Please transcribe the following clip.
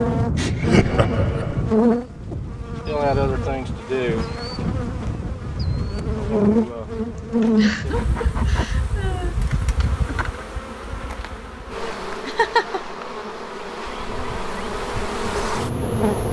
Still had other things to do.